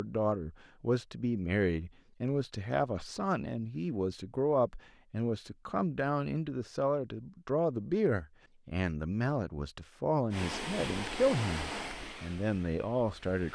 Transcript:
daughter was to be married and was to have a son, and he was to grow up and was to come down into the cellar to draw the beer, and the mallet was to fall on his head and kill him. And then they all started